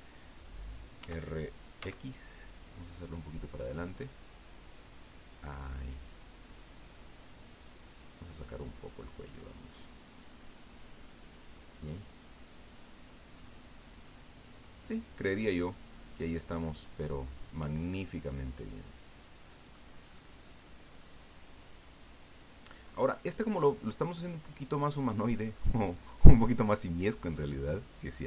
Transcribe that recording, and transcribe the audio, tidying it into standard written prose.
RX, vamos a hacerlo un poquito para adelante. Ahí. Vamos a sacar un poco el cuello, vamos. Bien. Sí, creería yo que ahí estamos, pero magníficamente bien. Ahora, como lo estamos haciendo un poquito más humanoide, o un poquito más simiesco en realidad, si es cierto.